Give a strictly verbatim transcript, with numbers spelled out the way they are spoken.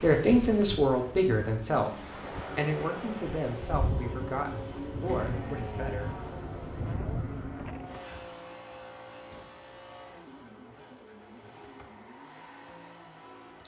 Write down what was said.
There are things in this world bigger than self, and in working for them self will be forgotten, or, what is better,